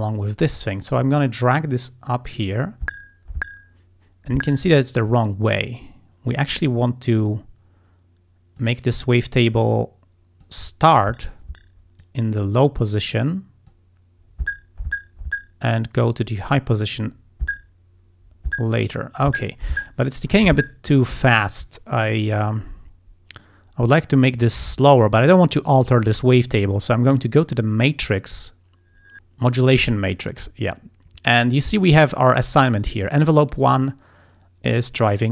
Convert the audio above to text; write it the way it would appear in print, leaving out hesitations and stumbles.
along with this thing. So I'm going to drag this up here. And you can see that it's the wrong way. We actually want to make this wavetable start in the low position and go to the high position later. Okay, but it's decaying a bit too fast. I would like to make this slower, but I don't want to alter this wavetable. So I'm going to go to the matrix, modulation matrix. Yeah, and you see we have our assignment here. Envelope 1 is driving